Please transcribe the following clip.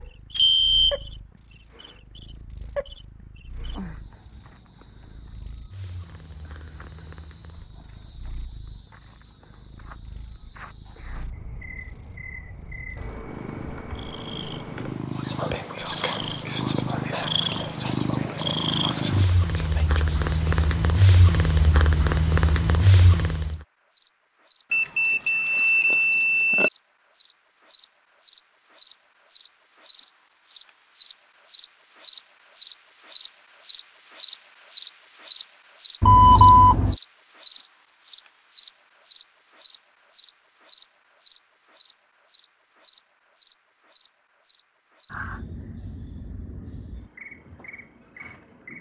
(no speech)